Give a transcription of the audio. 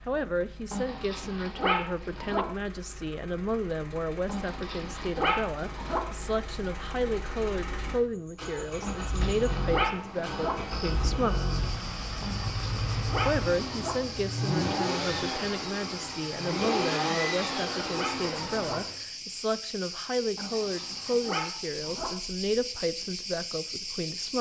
However, he sent gifts in return to Her Britannic Majesty, and among them were a West African state umbrella, a selection of highly coloured clothing materials, and some native pipes and tobacco for Queen to smoke. However, he sent gifts in return to Her Britannic Majesty, and among them were a West African state umbrella, a selection of highly coloured clothing materials, and some native pipes and tobacco for the Queen to smoke.